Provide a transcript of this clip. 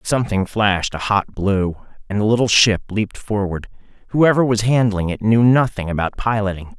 Something flashed a hot blue, and the little ship leaped forward. Whoever was handling it knew nothing about piloting.